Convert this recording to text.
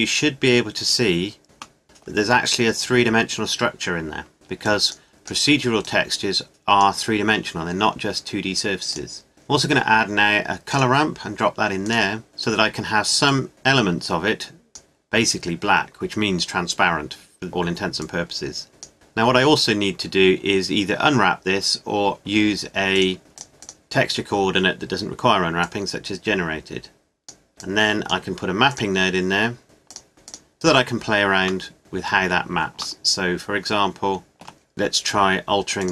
you should be able to see that there's actually a three-dimensional structure in there, because procedural textures are three-dimensional, they're not just 2D surfaces. I'm also going to add now a color ramp and drop that in there so that I can have some elements of it basically black, which means transparent for all intents and purposes. Now what I also need to do is either unwrap this or use a texture coordinate that doesn't require unwrapping, such as generated. And then I can put a mapping node in there so that I can play around with how that maps. So for example, let's try altering